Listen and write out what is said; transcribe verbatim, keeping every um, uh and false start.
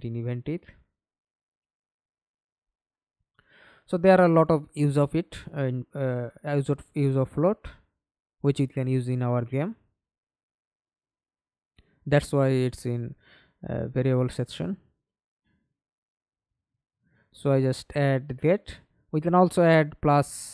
in event it. So there are a lot of use of it, and uh, use of use of float which we can use in our game. That's why it's in uh, variable section. So I just add get. We can also add plus